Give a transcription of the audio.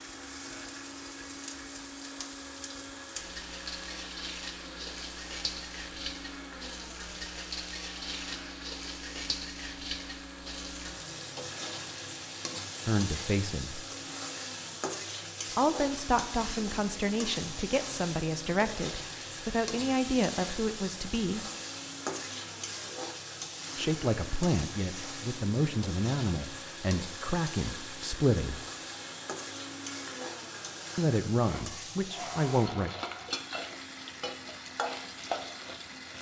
Turn to face him. All then stalked off in consternation to get somebody as directed, without any idea of who it was to be. Shaped like a plant, yet with the motions of an animal, and cracking, splitting. Let it run, which I won't write.